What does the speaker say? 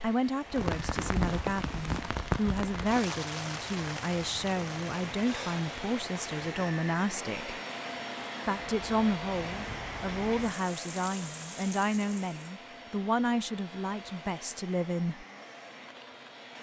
I went afterwards to see Mother Catherine, who has a very good room too. I assure you, I don't find the poor sisters at all monastic. In fact, it's on the whole, of all the houses I know, and I know many, the one I should have liked best to live in.